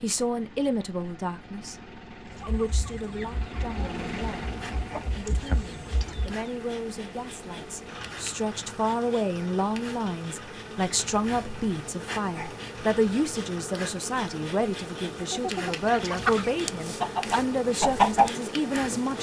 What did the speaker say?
He saw an illimitable darkness, in which stood a black diamond wall, and between them the many rows of gaslights stretched far away in long lines like strung-up beads of fire, that the usages of a society ready to forgive the shooting of a burglar forbade him, under the circumstances, even as much